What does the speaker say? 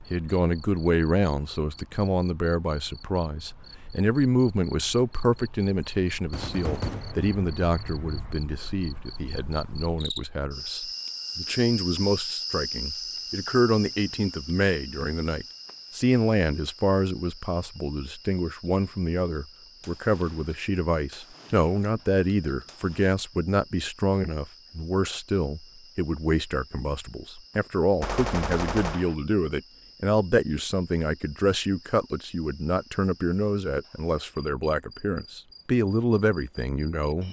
He had gone a good way round so as to come on the bear by surprise, and every movement was so perfect an imitation of a seal that even the doctor would have been deceived if he had not known it was Hatteras. The change was most striking. It occurred on the 18th of May during the night. Sea and land, as far as it was possible to distinguish one from the other, were covered with a sheet of ice. No, not that either, for gas would not be strong enough, and worse still, it would waste our combustibles. After all, cooking has a good deal to do with it, and I'll bet you something I could dress you cutlets you would not turn up your nose at unless for their black appearance. Be a little of everything, you know,